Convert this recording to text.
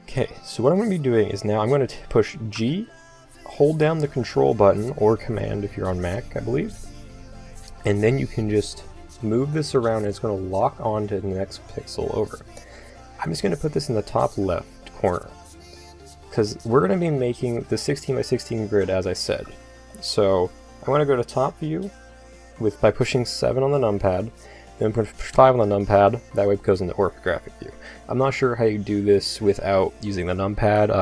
Okay, so what I'm going to be doing is now I'm going to push G, hold down the control button, or command if you're on Mac, I believe, and then you can just move this around and it's going to lock on to the next pixel over. I'm just going to put this in the top left corner because we're going to be making the 16 by 16 grid as I said. So I want to go to top view by pushing 7 on the numpad, then push 5 on the numpad, that way it goes into orthographic view. I'm not sure how you do this without using the numpad.